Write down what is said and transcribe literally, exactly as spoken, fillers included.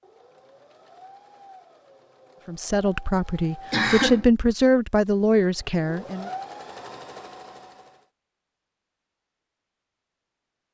From settled property, which had been preserved by the lawyer's care and